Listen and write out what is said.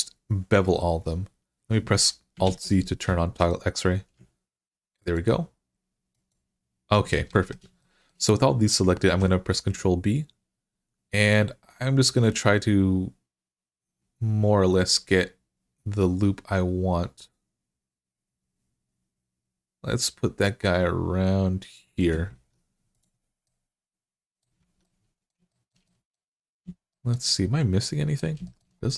bevel all of them. Let me press Alt-Z to turn on toggle X-ray. There we go. Okay, perfect. So with all these selected, I'm going to press Control-B. And I'm just going to try to more or less get the loop I want. Let's put that guy around here. Let's see, am I missing anything? Does